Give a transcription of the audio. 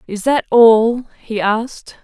"Is that all?" he asked.